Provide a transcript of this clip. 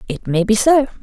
It may be so.